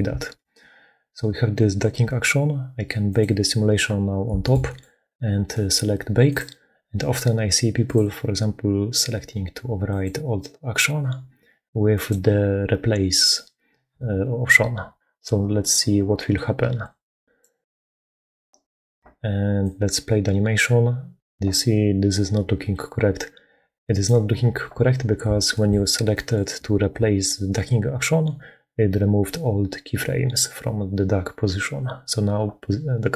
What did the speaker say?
that. So we have this baking action. I can bake the simulation now on top and select bake. And often I see people, for example, selecting to override old action with the replace option. So let's see what will happen. And let's play the animation. You see this is not looking correct. It is not looking correct because when you selected to replace the ducking action, it removed old keyframes from the duck position. So now the